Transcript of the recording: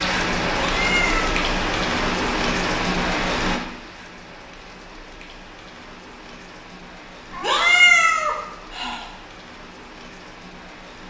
(no speech)